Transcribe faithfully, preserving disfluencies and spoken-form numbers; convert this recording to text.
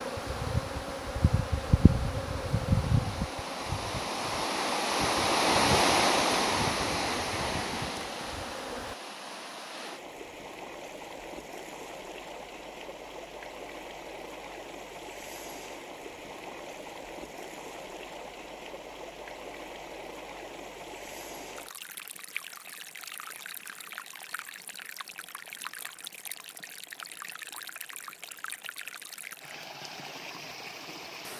(no speech)